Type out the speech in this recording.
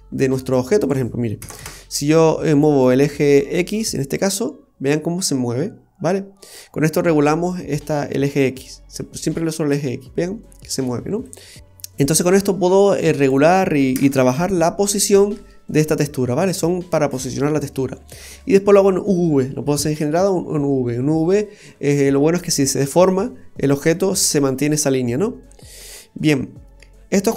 de nuestro objeto. Por ejemplo, miren, si yo muevo el eje X, en este caso, vean cómo se mueve, ¿vale? Con esto regulamos el eje X, siempre lo solo el eje X, vean que se mueve, ¿no? Entonces con esto puedo regular y trabajar la posición de esta textura, ¿vale? Son para posicionar la textura. Y después lo hago en UV, lo puedo hacer generado en UV. En UV lo bueno es que si se deforma el objeto se mantiene esa línea, ¿no? Bien, esto